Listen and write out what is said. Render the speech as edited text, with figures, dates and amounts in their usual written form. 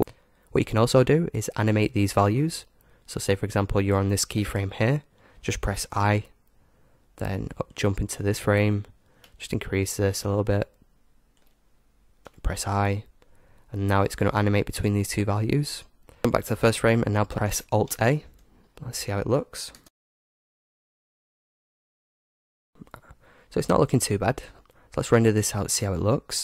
What you can also do is animate these values. So say for example you're on this keyframe here, just press I, then jump into this frame, just increase this a little bit, press I, and now it's going to animate between these two values. Jump back to the first frame and now press Alt A. Let's see how it looks. So it's not looking too bad. So let's render this out, see how it looks.